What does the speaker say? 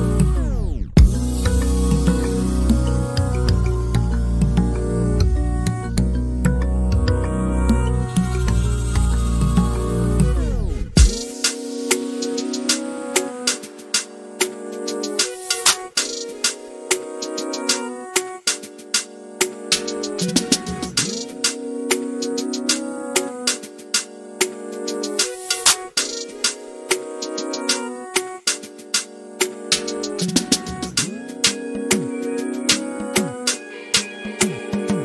(no speech)